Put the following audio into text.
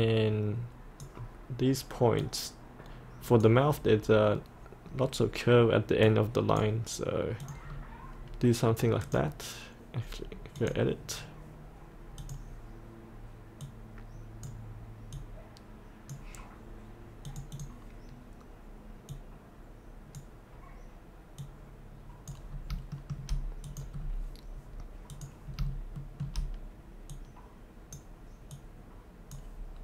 And these points for the mouth, there's lots of curve at the end of the line, so do something like that. Actually, go edit.